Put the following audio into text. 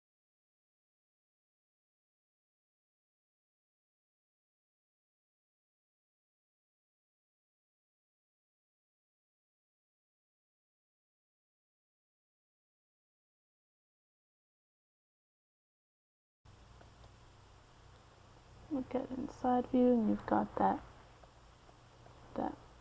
Look at inside view, and you've got that